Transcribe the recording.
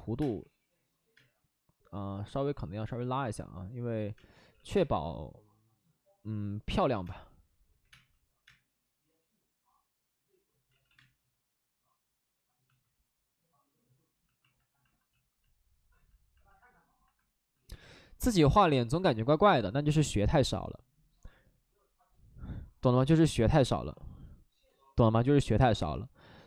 弧度稍微可能要稍微拉一下啊，因为确保漂亮吧。自己画脸总感觉怪怪的，那就是学太少了，懂了吗？就是学太少了，懂了吗？就是学太少了。